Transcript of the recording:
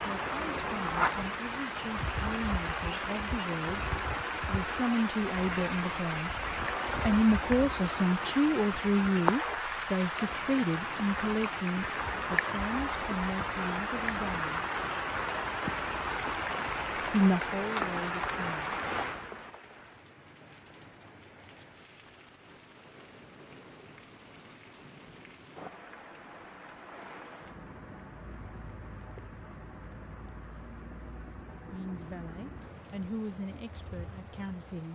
Correspondents from every chief dream market of the world were summoned to aid their enterprise, and in the course of some 2 or 3 years they succeeded in collecting the finest and most remarkable diamonds in the whole world of commerce. Queen's valet, and who was an expert at counterfeiting.